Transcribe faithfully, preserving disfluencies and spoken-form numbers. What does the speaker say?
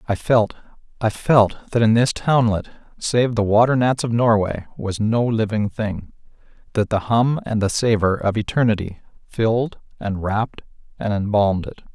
I felt, I felt that in this townlet, save the water gnats of Norway, was no living thing, that the hum and the savor of eternity filled and wrapped and embalmed it.